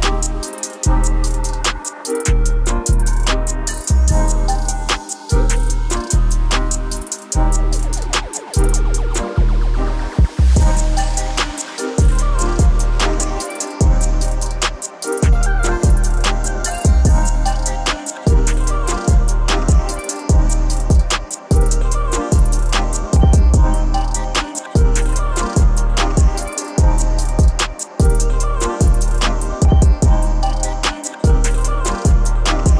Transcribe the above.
(no speech)